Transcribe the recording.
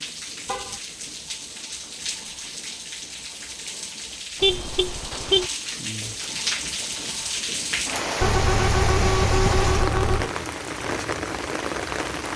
(no speech)